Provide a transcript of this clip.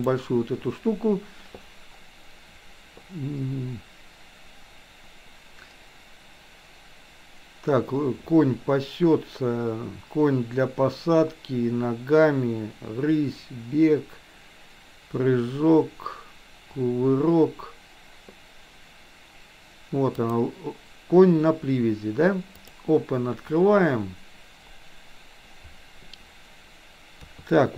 большую вот эту штуку. Так, конь пасется, конь для посадки, ногами, рысь, бег, прыжок, кувырок. Вот он, конь на привязи, да? Open открываем. Так.